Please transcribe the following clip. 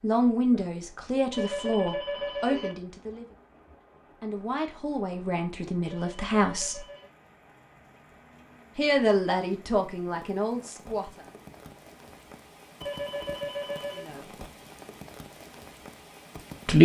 Long windows, clear to the floor, opened into the living room, and a wide hallway ran through the middle of the house. Hear the laddie talking like an old squatter.